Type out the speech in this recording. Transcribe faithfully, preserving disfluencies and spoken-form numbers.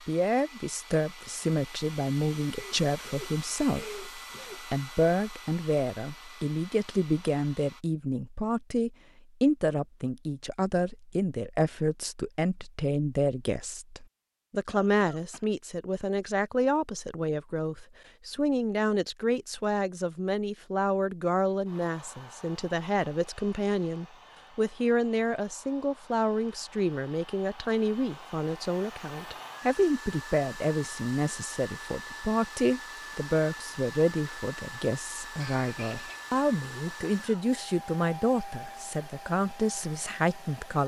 Pierre disturbed the symmetry by moving a chair for himself, and Berg and Vera immediately began their evening party, interrupting each other in their efforts to entertain their guest. The clematis meets it with an exactly opposite way of growth, swinging down its great swags of many-flowered garland masses into the head of its companion, with here and there a single flowering streamer making a tiny wreath on its own account. Having prepared everything necessary for the party, the Bergs were ready for their guest's arrival. "Allow me to introduce you to my daughter," said the Countess with heightened color.